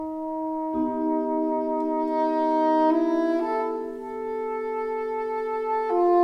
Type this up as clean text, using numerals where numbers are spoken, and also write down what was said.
(no speech)